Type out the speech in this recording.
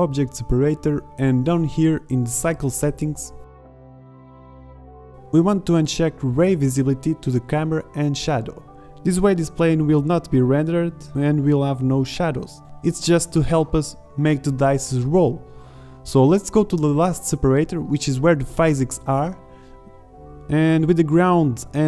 object separator, and down here in the cycle settings we want to uncheck ray visibility to the camera and shadow. This way this plane will not be rendered and will have no shadows. It's just to help us make the dice roll. So let's go to the last separator, which is where the physics are, and with the ground and